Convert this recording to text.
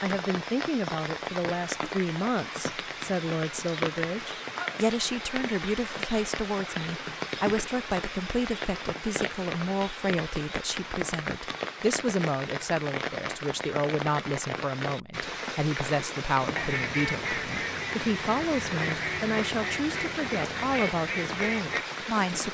"I have been thinking about it for the last 3 months," said Lord Silverbridge. Yet as she turned her beautiful face towards me I was struck by the complete effect of physical and moral frailty that she presented. This was a mode of settling affairs to which the Earl would not listen for a moment, had he possessed the power of putting a veto upon them. "If he follows me, then I shall choose to forget all about his ring." Mine